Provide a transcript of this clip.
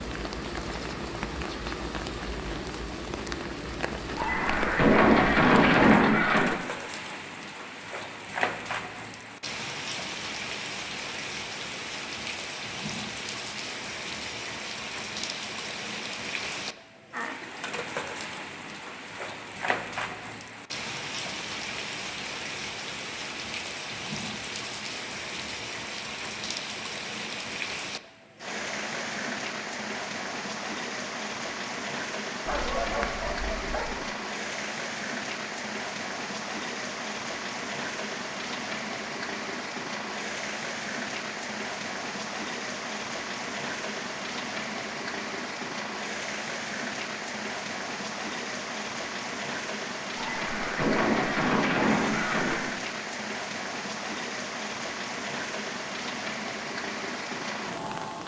(no speech)